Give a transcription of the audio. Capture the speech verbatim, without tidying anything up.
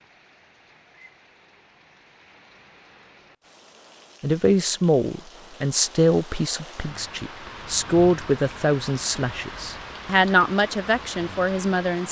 And a very small and stale piece of pig's cheek, scored with a thousand slashes. Had not much affection for his mother and